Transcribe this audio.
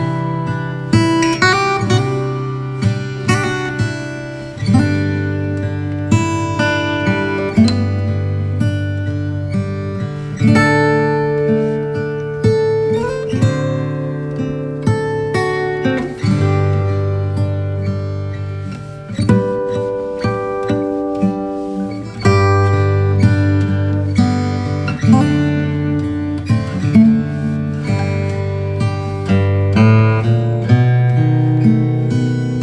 (no speech)